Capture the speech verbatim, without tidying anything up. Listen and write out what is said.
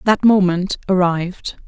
That moment arrived.